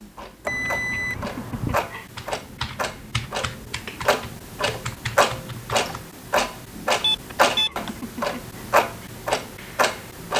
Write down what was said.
(no speech)